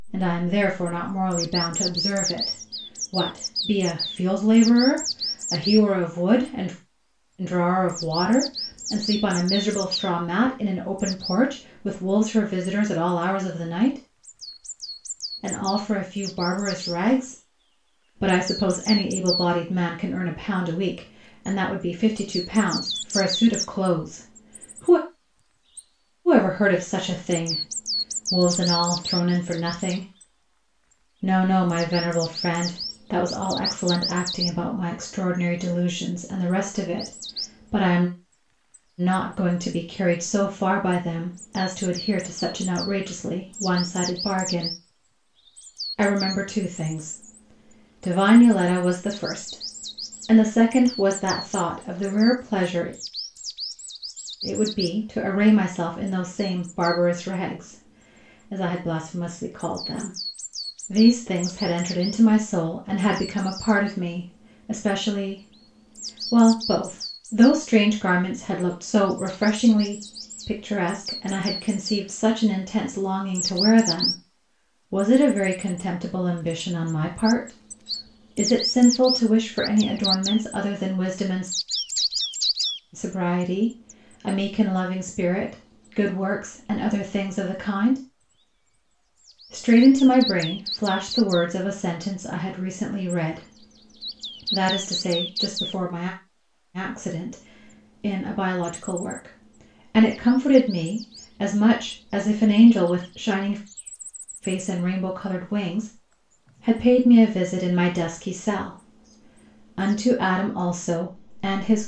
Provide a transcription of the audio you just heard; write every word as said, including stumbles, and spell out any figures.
and I am therefore not morally bound to observe it. What, be a field laborer, a hewer of wood and, and drawer of water, and sleep on a miserable straw mat in an open porch with wolves for visitors at all hours of the night? And all for a few barbarous rags? But I suppose any able-bodied man can earn a pound a week, and that would be fifty-two pounds for a suit of clothes. Who, who ever heard of such a thing? Wolves and all thrown in for nothing? No, no, my venerable friend, that was all excellent acting about my extraordinary delusions and the rest of it, but I am not going to be carried so far by them as to adhere to such an outrageously one-sided bargain. I remember two things. Divine Yoletta was the first, and the second was that thought of the rare pleasure it would be to array myself in those same barbarous rags, as I had blasphemously called them. These things had entered into my soul and had become a part of me, especially, well, both. Those strange garments had looked so refreshingly picturesque, and I had conceived such an intense longing to wear them. Was it a very contemptible ambition on my part? Is it sinful to wish for any adornments other than wisdom and sobriety, a meek and loving spirit, good works, and other things of the kind? Straight into my brain flashed the words of a sentence I had recently read. That is to say, just before my accident, in a biological work. And it comforted me as much as if an angel with shining face and rainbow-colored wings had paid me a visit in my dusky cell. Unto Adam also, and his